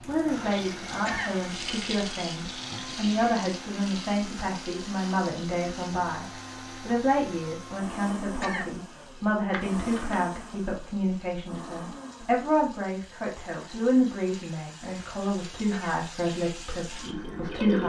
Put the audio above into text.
One of his ladies asked her a particular thing, and the other had stood in the same capacity to my mother in days gone by. But of late years, on account of her poverty, mother had been too proud to keep up communication with her. Everard Gray's coat tail flew in the breeze he made, and his collar was too high for his legs to